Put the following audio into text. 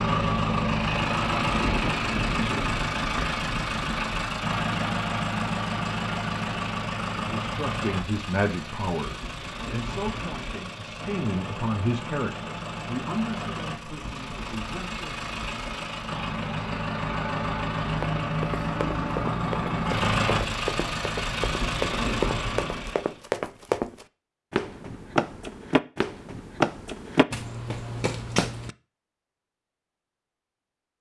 Trusting his magic powers, and so casting a stain upon his character, we understand